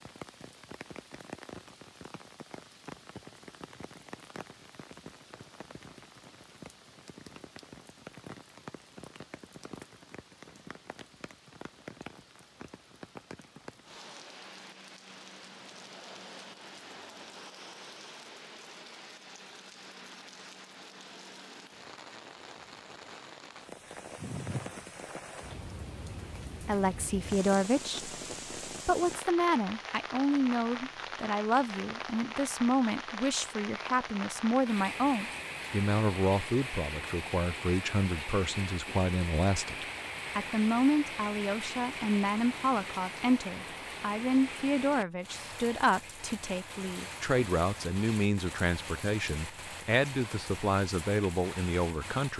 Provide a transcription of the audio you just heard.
Alexei Fyodorovich? But what's the matter? I only know that I love you, and at this moment wish for your happiness more than my own. The amount of raw food products required for each 100 persons is quite inelastic. At the moment Alyosha and Madame Holikov entered, Ivan Fyodorovich stood up to take leave. Trade routes and new means of transportation add to the supplies available in the older country.